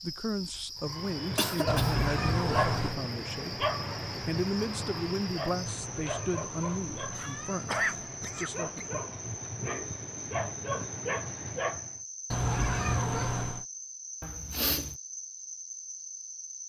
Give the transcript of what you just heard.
The currents of wind seemed to have had no effect upon their shape, and in the midst of the windy blasts they stood unmoved and firm, just like a clock.